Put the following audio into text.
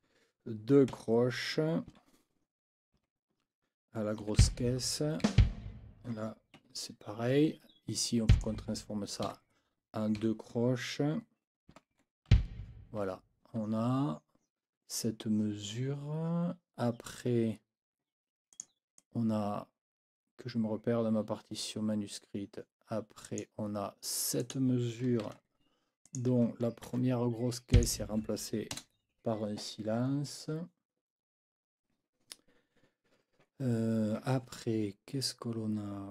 2 croches à la grosse caisse. Là, c'est pareil. Ici, on faut qu'on transforme ça en 2 croches. Voilà, on a cette mesure. Après, on a, que je me repère dans ma partition manuscrite, après on a cette mesure dont la première grosse caisse est remplacée par un silence. Après, qu'est-ce que l'on a?